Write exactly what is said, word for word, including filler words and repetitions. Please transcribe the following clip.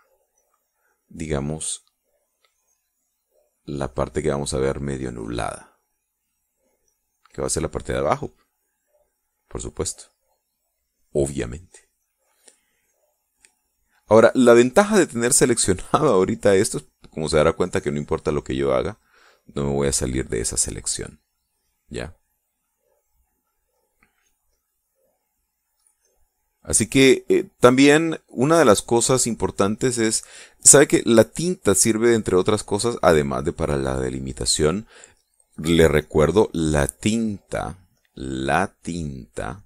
digamos, la parte que vamos a ver medio nublada, que va a ser la parte de abajo, por supuesto, obviamente. Ahora, la ventaja de tener seleccionado ahorita esto, como se dará cuenta que no importa lo que yo haga, no me voy a salir de esa selección, ¿ya? Así que eh, también una de las cosas importantes es, ¿sabe que la tinta sirve, entre otras cosas, además de para la delimitación? Le recuerdo, la tinta, la tinta